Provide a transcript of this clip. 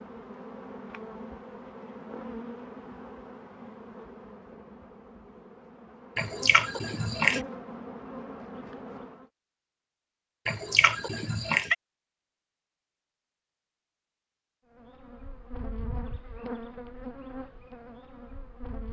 (no speech)